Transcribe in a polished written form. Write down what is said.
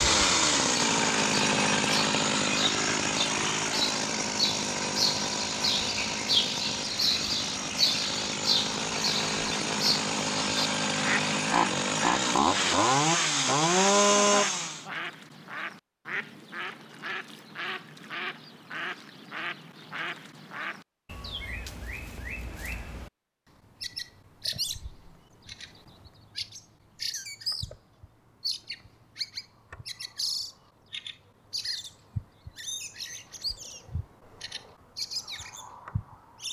(no speech)